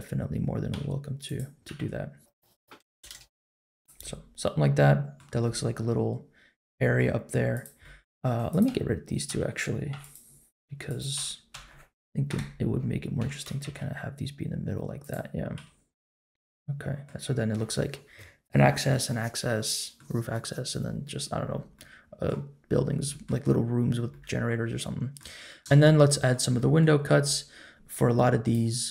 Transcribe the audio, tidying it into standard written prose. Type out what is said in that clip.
definitely more than welcome to do that. So something like that. That looks like a little area up there. Let me get rid of these two actually, because I think it would make it more interesting to kind of have these be in the middle like that. Yeah. Okay. So then it looks like an access, roof access, and then just, I don't know, buildings, like little rooms with generators or something. And then let's add some of the window cuts. For a lot of these,